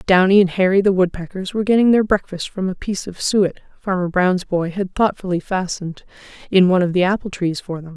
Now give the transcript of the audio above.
Downy and Hairy the woodpeckers were getting their breakfast from a piece of suet Farmer Brown's boy had thoughtfully fastened in one of the apple trees for them.